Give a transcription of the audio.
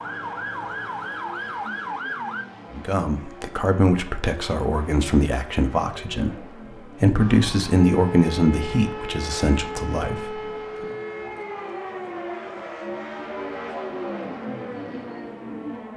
Gum, the carbon which protects our organs from the action of oxygen and produces in the organism the heat which is essential to life.